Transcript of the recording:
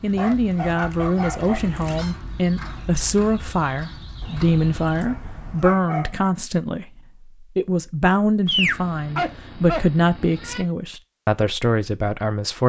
In the Indian god Varuna's ocean home, an asura fire, demon fire, burned constantly. It was bound and confined, but could not be extinguished. There are stories about our misfortune.